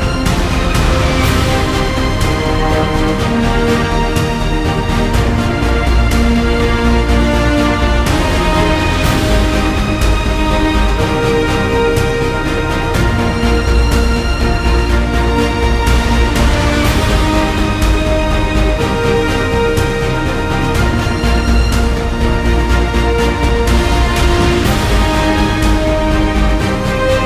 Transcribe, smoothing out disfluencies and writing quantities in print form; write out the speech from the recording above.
(no speech)